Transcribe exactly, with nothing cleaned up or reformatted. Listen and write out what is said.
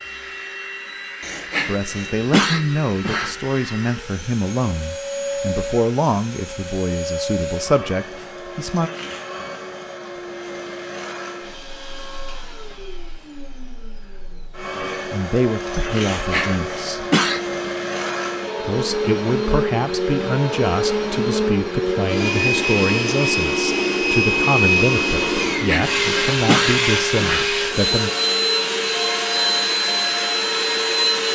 caresses, they let him know that the stories are meant for him alone, and before long, if the boy is a suitable subject, he smiles. And they were quickly offered drinks. Of course, it would perhaps be unjust to dispute the claim of the historian's essence to the common benefit, yet it cannot be dissembled that the